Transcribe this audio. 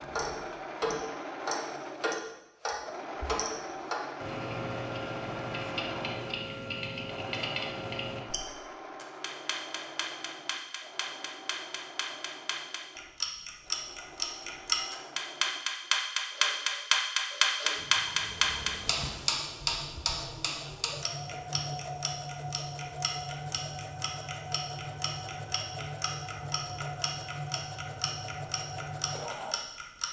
(no speech)